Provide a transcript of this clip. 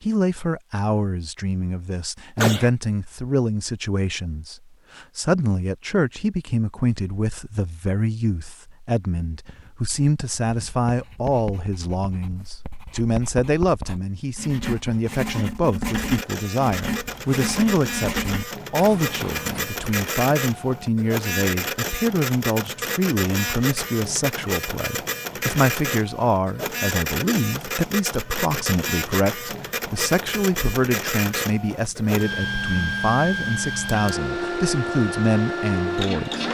He lay for hours dreaming of this and inventing thrilling situations. Suddenly at church he became acquainted with the very youth, Edmund, who seemed to satisfy all his longings. 2 men said they loved him, and he seemed to return the affection of both with equal desire. With a single exception, all the children between 5 and 14 years of age appear to have indulged freely in promiscuous sexual play. If my figures are, as I believe, at least approximately correct, the sexually perverted tramps may be estimated at between 5,000 and 6,000. This includes men and boys.